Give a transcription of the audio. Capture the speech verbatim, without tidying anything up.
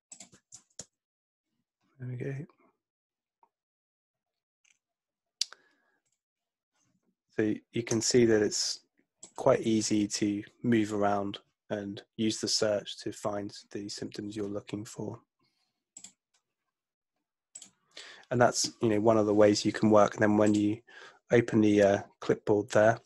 There we go. So you can see that it's quite easy to move around and use the search to find the symptoms you're looking for. And that's, you know, one of the ways you can work. And then when you open the uh, clipboard there,